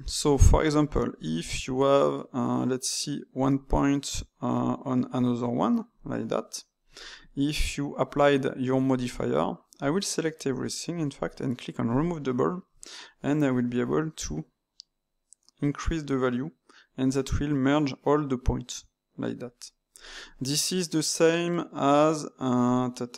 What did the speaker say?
So for example, if you have, let's see, 1 point on another one, like that, if you applied your modifier, I will select everything, in fact, and click on remove double, and I will be able to increase the value, and that will merge all the points, like that. This is the same as,